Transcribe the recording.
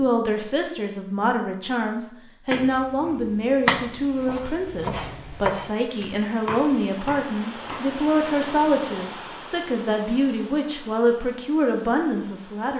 Two elder sisters of moderate charms had not long been married to two royal princes, but Psyche, in her lonely apartment, deplored her solitude, sick of that beauty which, while it procured abundance of flattery,